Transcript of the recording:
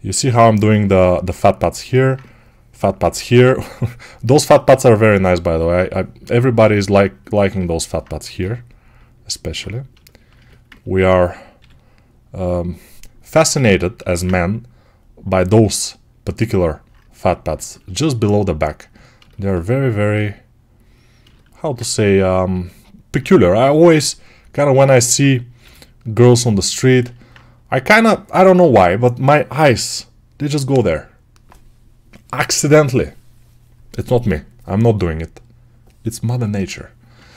You see how I'm doing the fat pads here, fat pads here. Those fat pads are very nice, by the way. Everybody is liking those fat pads here, especially. We are fascinated as men by those particular fat pads just below the back. They are very, very, how to say, peculiar. I always kind of, when I see girls on the street, I don't know why, but my eyes, they just go there. Accidentally. It's not me. I'm not doing it. It's Mother Nature.